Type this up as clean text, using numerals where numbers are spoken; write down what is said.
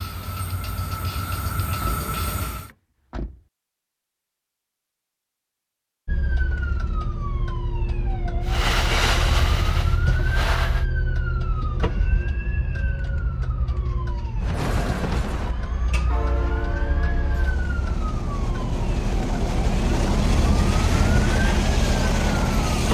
(no speech)